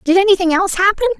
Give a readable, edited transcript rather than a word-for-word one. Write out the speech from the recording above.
Did anything else happen?